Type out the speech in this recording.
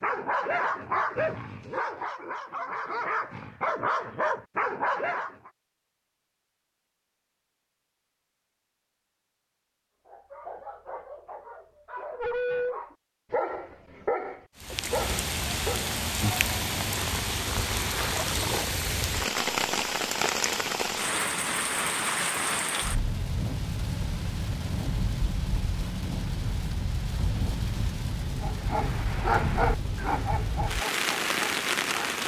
(no speech)